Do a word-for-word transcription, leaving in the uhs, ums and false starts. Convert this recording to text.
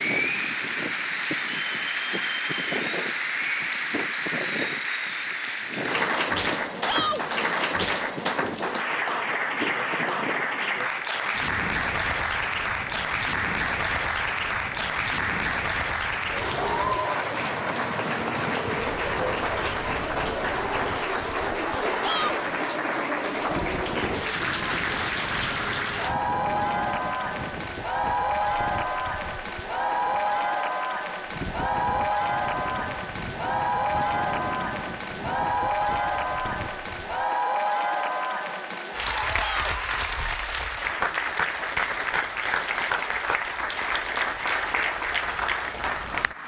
(no speech)